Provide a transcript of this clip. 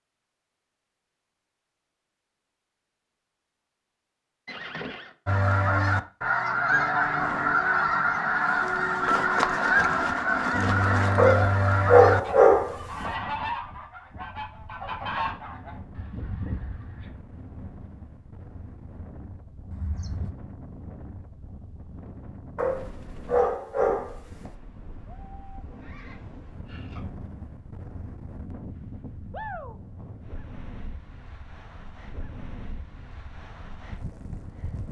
(no speech)